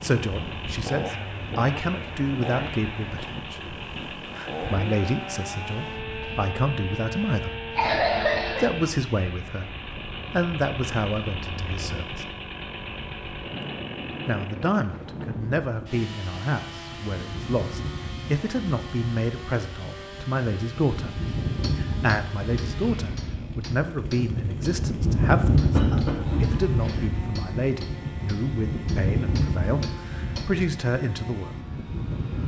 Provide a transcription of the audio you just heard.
"Sir John," she says, "I cannot do without Gabriel Betteredge." "My lady," says Sir John, "I can't do without him either." That was his way with her, and that was how I went into his service. Now the diamond could never have been in our house, where it was lost, if it had not been made a present of to my lady's daughter, and my lady's daughter would never have been in existence to have the present if it had not been for my lady, who, with pain and travail, produced her into the world.